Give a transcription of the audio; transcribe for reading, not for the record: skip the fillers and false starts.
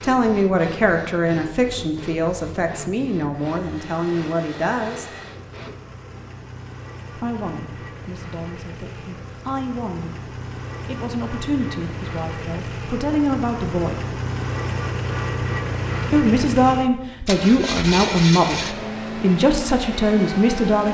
Telling me what a character in a fiction feels affects me no more than telling me what he does. I won, Mr. Darwin said thoughtfully. I won. It was an opportunity, his wife felt, for telling him about the boy. Mrs. Darling, that you are now a mother. In just such a tone as Mr. Darling